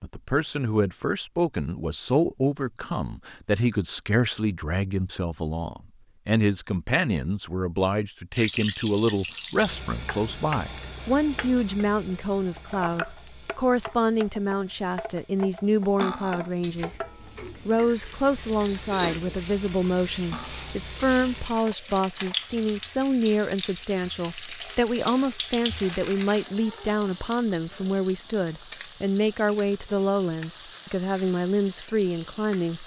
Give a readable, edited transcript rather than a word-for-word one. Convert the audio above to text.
But the person who had first spoken was so overcome that he could scarcely drag himself along, and his companions were obliged to take him to a little restaurant close by. One huge mountain cone of cloud, corresponding to Mount Shasta in these newborn cloud ranges, rose close alongside with a visible motion, its firm, polished bosses seeming so near and substantial that we almost fancied that we might leap down upon them from where we stood and make our way to the lowlands, of having my limbs free and climbing